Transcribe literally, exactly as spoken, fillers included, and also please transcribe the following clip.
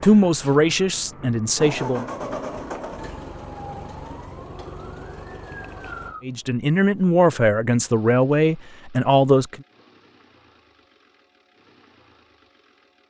Two most voracious and insatiable, waged an intermittent warfare against the railway and all those